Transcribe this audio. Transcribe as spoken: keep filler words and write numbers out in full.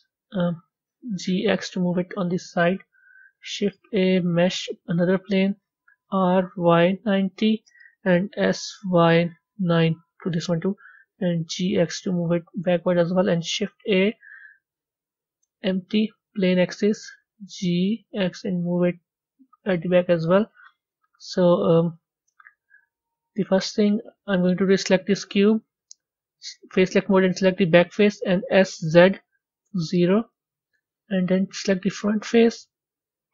uh, G X to move it on this side, shift A, mesh another plane, R Y ninety and S Y nine to this one too, and G X to move it backward as well, and shift A, empty plane axis, G X and move it at the back as well. So um, the first thing I'm going to do is select this cube, face select mode and select the back face and S Z zero, and then select the front face